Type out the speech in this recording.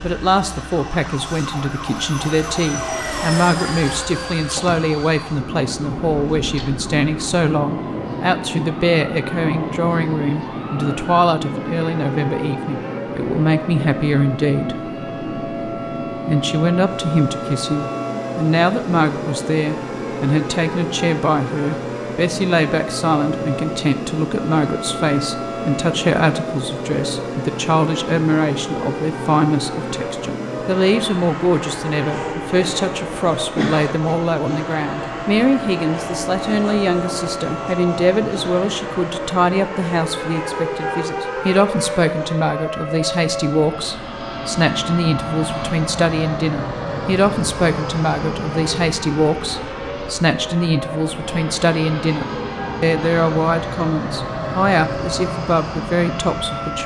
But at last the 4 packers went into the kitchen to their tea, and Margaret moved stiffly and slowly away from the place in the hall where she had been standing so long, out through the bare, echoing drawing room into the twilight of an early November evening. It will make me happier indeed. And she went up to him to kiss him, and now that Margaret was there and had taken a chair by her, Bessie lay back silent and content to look at Margaret's face and touch her articles of dress with the childish admiration of their fineness of texture. The leaves were more gorgeous than ever. The first touch of frost would lay them all low on the ground. Mary Higgins, the slatternly younger sister, had endeavoured as well as she could to tidy up the house for the expected visit. He had often spoken to Margaret of these hasty walks, snatched in the intervals between study and dinner. There are wide commons, high up as if above the very tops of the